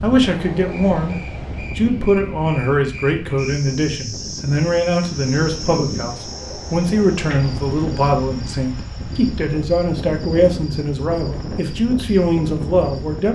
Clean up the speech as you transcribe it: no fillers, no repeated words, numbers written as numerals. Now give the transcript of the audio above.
I wish I could get warm. Jude put it on her his greatcoat in addition, and then ran out to the nearest public house, whence he returned with a little bottle of the same. Piqued at his honest acquiescence in his rival, if Jude's feelings of love were